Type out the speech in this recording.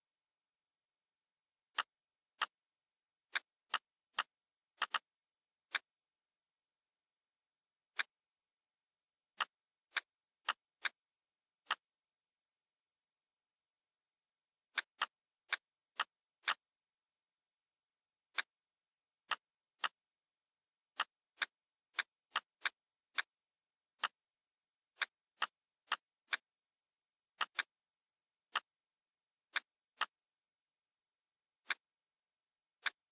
(no speech)